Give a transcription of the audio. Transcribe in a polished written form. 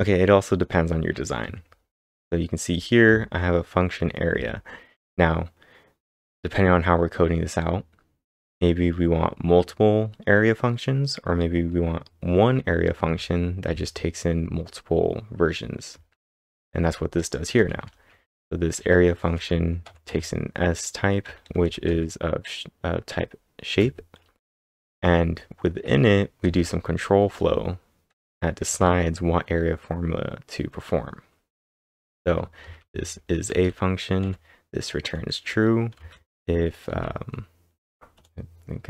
Okay, it also depends on your design. So you can see here, I have a function area. Now, depending on how we're coding this out, maybe we want multiple area functions, or maybe we want one area function that just takes in multiple versions. And that's what this does here now. So this area function takes in S type, which is of type shape. And within it, we do some control flow that decides what area formula to perform. So this is a function. This returns true if I think